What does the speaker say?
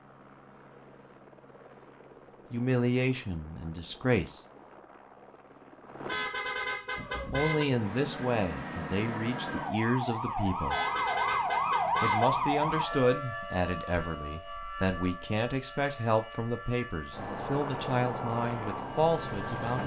humiliation and disgrace. Only in this way could they reach the ears of the people. It must be understood, added Everly, that we can't expect help from the papers to fill the child's mind with falsehoods about